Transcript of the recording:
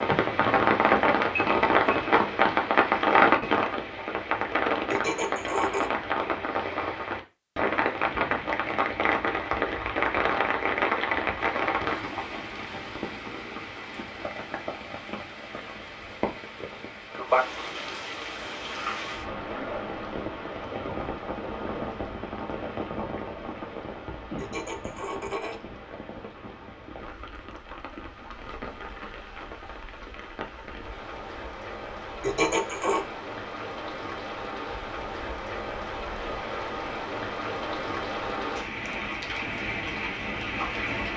(no speech)